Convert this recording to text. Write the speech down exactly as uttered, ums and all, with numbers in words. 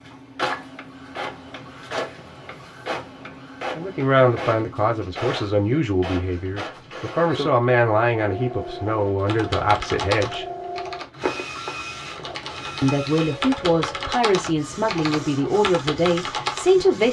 Looking round to find the cause of his horse's unusual behavior, the farmer saw a man lying on a heap of snow under the opposite hedge. That well, if it was piracy and smuggling would be the order of the day, Saint Sylvester